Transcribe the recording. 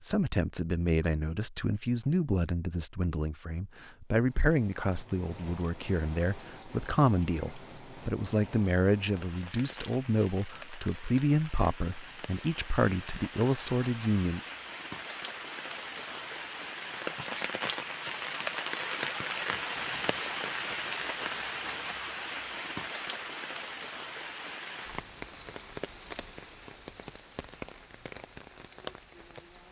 Some attempts had been made, I noticed, to infuse new blood into this dwindling frame by repairing the costly old woodwork here and there with common deal, but it was like the marriage of a reduced old noble to a plebeian pauper, and each party to the ill-assorted union